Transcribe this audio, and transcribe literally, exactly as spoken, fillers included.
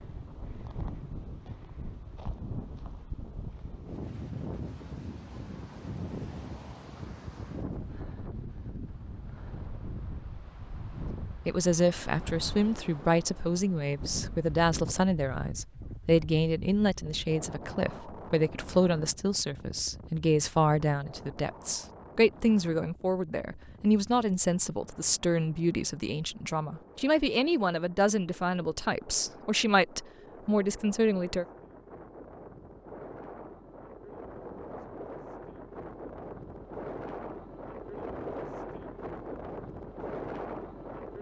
It was as if, after a swim through bright opposing waves, with a dazzle of sun in their eyes, they had gained an inlet in the shades of a cliff, where they could float on the still surface and gaze far down into the depths. Great things were going forward there, and he was not insensible to the stern beauties of the ancient drama. She might be any one of a dozen definable types, or she might, more disconcertingly, turn